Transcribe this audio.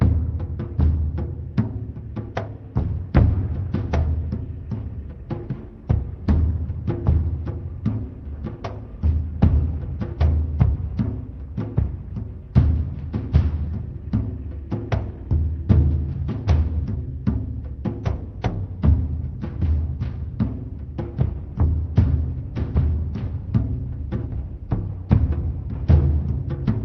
(no speech)